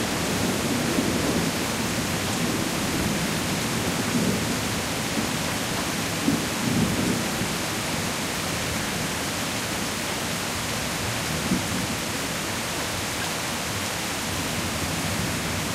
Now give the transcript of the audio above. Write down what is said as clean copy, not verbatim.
(no speech)